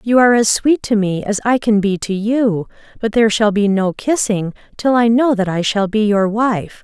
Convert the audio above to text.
You are as sweet to me as I can be to you, but there shall be no kissing till I know that I shall be your wife.